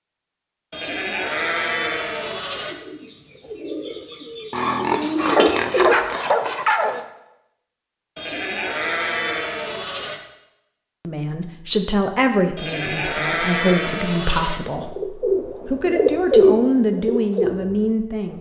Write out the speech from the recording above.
Man should tell everything of himself I hold to be impossible. Who could endure to own the doing of a mean thing?